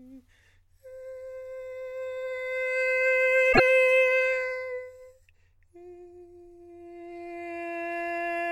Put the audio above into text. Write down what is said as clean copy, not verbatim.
(no speech)